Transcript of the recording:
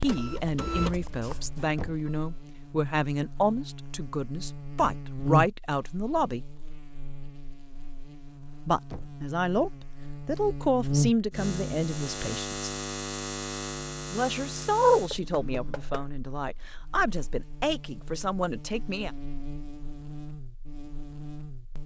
He and Imre Phelps, the banker, you know, were having an honest-to-goodness fight right out in the lobby. But as I looked, little Korf seemed to come to the end of his patience. "Bless your soul," she told me over the phone in delight. "I've just been aching for someone to take me out."